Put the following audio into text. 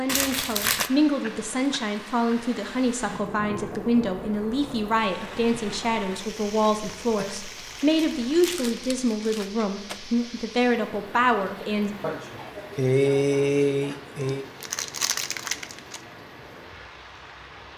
Blending color mingled with the sunshine falling through the honeysuckle vines at the window in a leafy riot of dancing shadows over walls and floors, made of the usually dismal little room the veritable bower of Anne's.